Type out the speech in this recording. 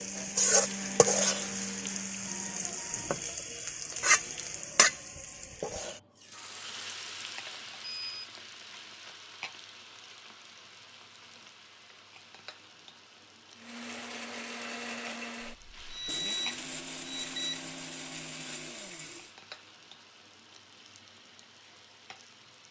(no speech)